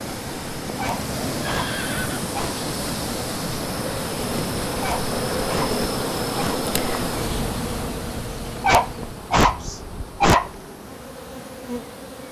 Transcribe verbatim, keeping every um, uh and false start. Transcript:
(no speech)